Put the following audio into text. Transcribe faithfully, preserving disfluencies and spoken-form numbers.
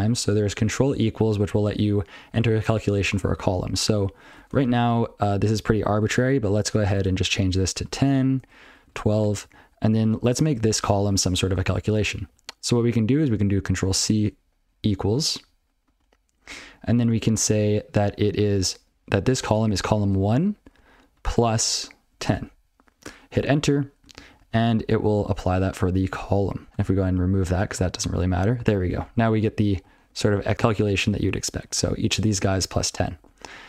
So there's control equals, which will let you enter a calculation for a column. So right now, uh, this is pretty arbitrary, but let's go ahead and just change this to ten, twelve, and then let's make this column some sort of a calculation. So what we can do is we can do control C equals, and then we can say that it is, that this column is column one plus ten. Hit enter, and it will apply that for the column. If we go ahead and remove that, because that doesn't really matter, there we go. Now we get the sort of a calculation that you'd expect. So each of these guys plus ten.